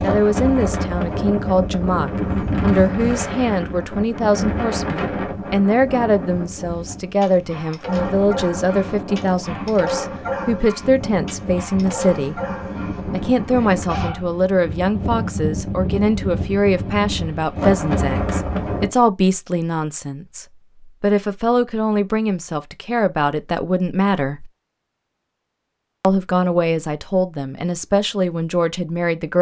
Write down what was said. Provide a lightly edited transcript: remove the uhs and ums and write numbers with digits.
Now there was in this town a king called Jamak, under whose hand were 20,000 horsemen, and there gathered themselves together to him from the villages other 50,000 horse, who pitched their tents facing the city. I can't throw myself into a litter of young foxes or get into a fury of passion about pheasants' eggs. It's all beastly nonsense. But if a fellow could only bring himself to care about it, that wouldn't matter. All have gone away as I told them, and especially when George had married the girl